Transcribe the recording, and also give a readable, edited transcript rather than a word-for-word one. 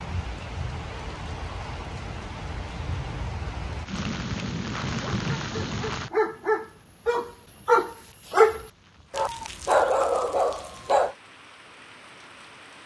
(no speech)